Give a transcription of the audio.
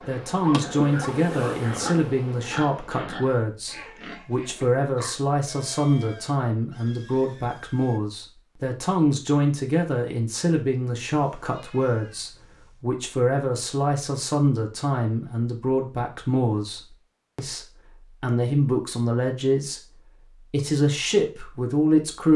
Their tongues join together in syllabing the sharp-cut words, which forever slice asunder time and the broad-backed moors. Their tongues join together in syllabing the sharp-cut words, which forever slice asunder time and the broad-backed moors. And the hymn books on the ledges. It is a ship with all its crew.